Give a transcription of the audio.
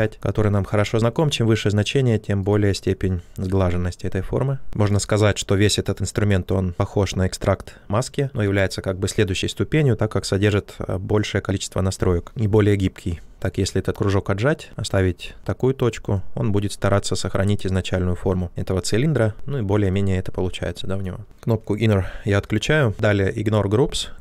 который нам хорошо знаком. Чем выше значение, тем более степень сглаженности этой формы. Можно сказать, что весь этот инструмент, он похож на экстракт маски, но является как бы следующей ступенью, так как содержит большее количество настроек и более гибкий. Так, если этот кружок отжать, оставить такую точку, он будет стараться сохранить изначальную форму этого цилиндра, ну и более-менее это получается, да, у него. Кнопку Inner я отключаю. Далее Ignore Groups.